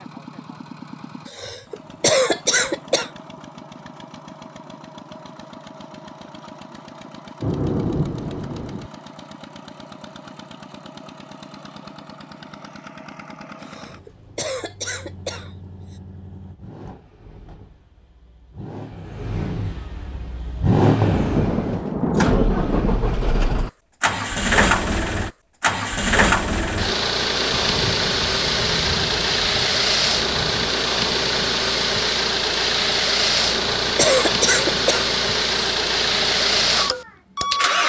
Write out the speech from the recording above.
(no speech)